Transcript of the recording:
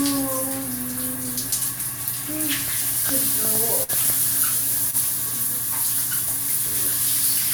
(no speech)